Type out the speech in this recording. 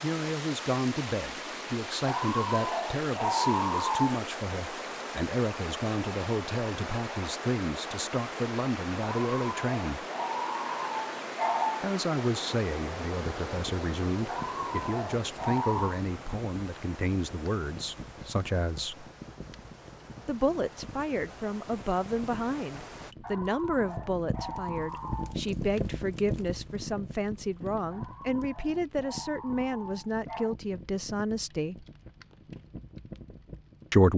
Muriel was gone to bed. The excitement of that terrible scene was too much for her, and Eric has gone to the hotel to pack his things to start for London by the early train. As I was saying, the other professor resumed, if you'll just think over any poem that contains the words, such as, the bullets fired from above and behind. The number of bullets fired. She begged forgiveness for some fancied wrong, and repeated that a certain man was not guilty of dishonesty. Short